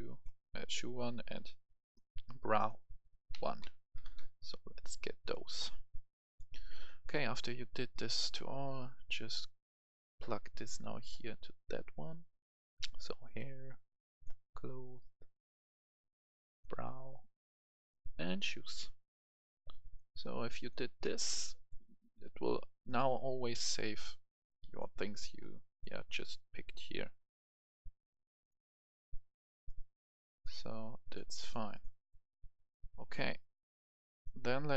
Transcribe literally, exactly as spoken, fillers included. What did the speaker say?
uh, shoe one and brow one. So let's get those. Okay, after you did this to all, just plug this now here to that one. So hair, clothes, brow, and shoes. So if you did this, it will now always save your things you yeah just picked here. So that's fine. Okay, then let's